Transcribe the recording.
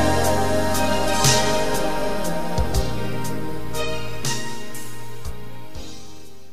(no speech)